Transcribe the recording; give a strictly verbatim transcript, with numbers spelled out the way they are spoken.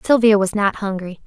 Sylvia was not hungry.